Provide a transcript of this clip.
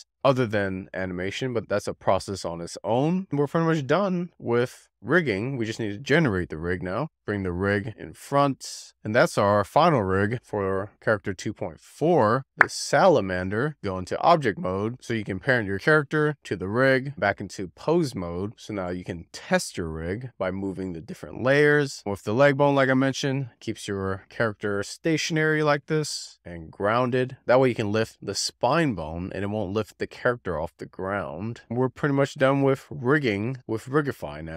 other than animation, but that's a process on its own. We're pretty much done with rigging. We just need to generate the rig now. Bring the rig in front, and that's our final rig for character 2.4, the salamander. Go into object mode so you can parent your character to the rig, back into pose mode. So now you can test your rig by moving the different layers. With the leg bone, like I mentioned, keeps your character stationary like this and grounded. That way you can lift the spine bone and it won't lift the character off the ground. We're pretty much done with rigging with Rigify now.